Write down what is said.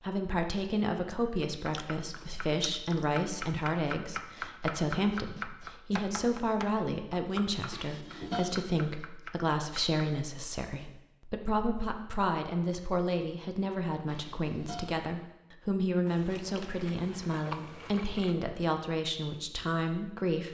Having partaken of a copious breakfast with fish and rice and hard eggs at Southampton, he had so far rallied at Winchester as to think a glass of sherry necessary. But proper pride and this poor lady had never had much acquaintance together, whom he remembered so pretty and smiling, and pained at the alteration which time, grief,